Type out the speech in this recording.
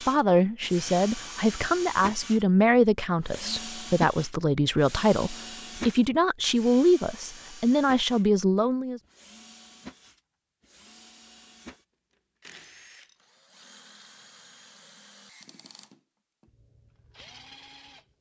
"Father," she said, "I have come to ask you to marry the Countess," for that was the lady's real title. "If you do not, she will leave us, and then I shall be as lonely as..."